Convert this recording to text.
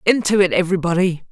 Into it, everybody!